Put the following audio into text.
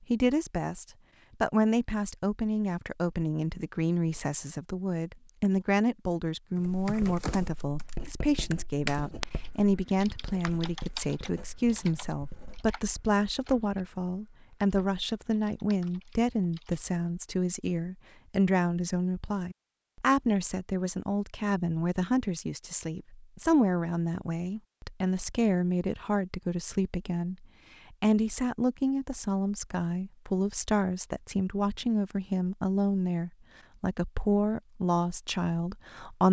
He did his best, but when they passed opening after opening into the green recesses of the wood, and the granite boulders grew more and more plentiful, his patience gave out, and he began to plan what he could say to excuse himself. But the splash of the waterfall and the rush of the night wind deadened the sounds to his ear and drowned his own reply. Abner said there was an old cabin where the hunters used to sleep, somewhere around that way, and the scare made it hard to go to sleep again, and he sat looking at the solemn sky full of stars that seemed watching over him alone there, like a poor lost child on